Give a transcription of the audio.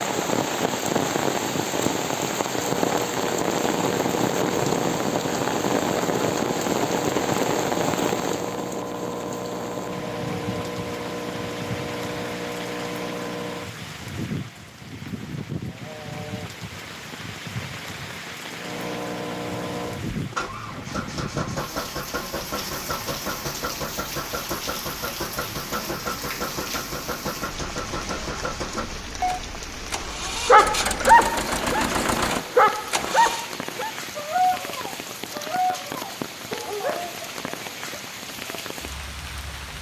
(no speech)